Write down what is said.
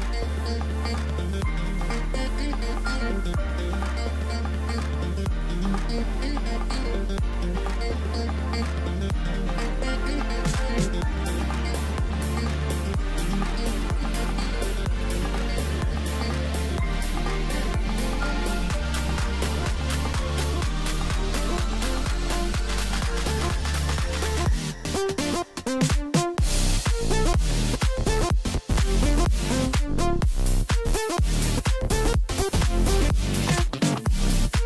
(no speech)